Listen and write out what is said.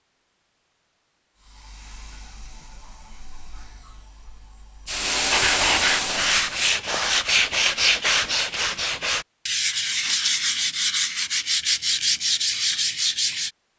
(no speech)